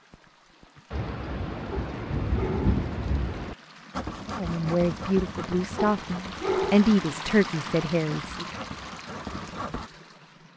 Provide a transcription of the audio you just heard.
Solomon wears beautiful blue stockings, and eat his turkey, said Harry.